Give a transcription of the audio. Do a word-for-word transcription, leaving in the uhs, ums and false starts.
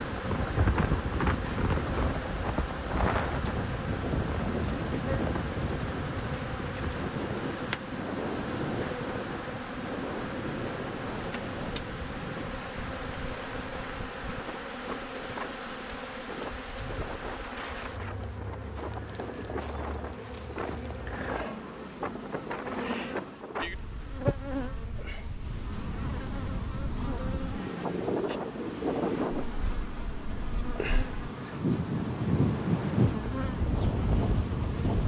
(no speech)